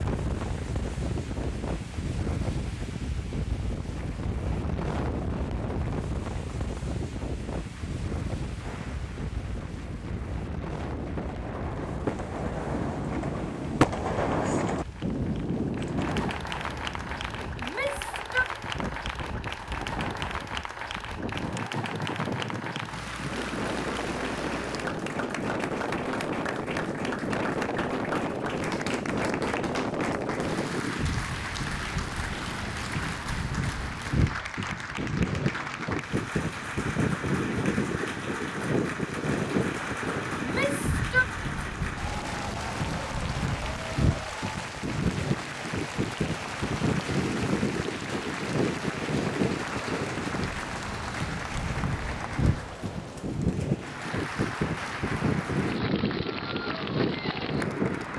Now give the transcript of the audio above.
(no speech)